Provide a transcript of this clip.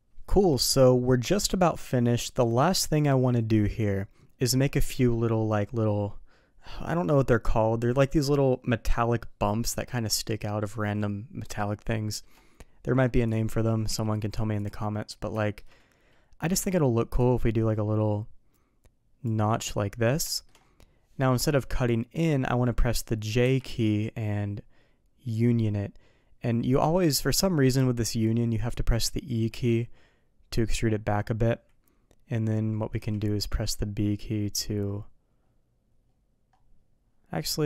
Cool, so we're just about finished. The last thing I want to do here is make a few little, I don't know what they're called. They're like these little metallic bumps that kind of stick out of random metallic things. There might be a name for them. Someone can tell me in the comments, but I just think it'll look cool if we do like a little notch like this. Now, instead of cutting in, I want to press the J key and union it. And you always, for some reason with this union, you have to press the E key to extrude it back a bit. And then what we can do is press the B key to actually